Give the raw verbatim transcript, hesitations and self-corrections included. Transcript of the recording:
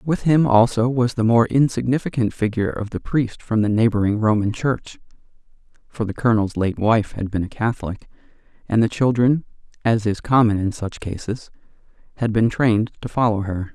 With him also was the more insignificant figure of the priest from the neighboring Roman church, for the colonel's late wife had been a Catholic, and the children, as is common in such cases, had been trained to follow her.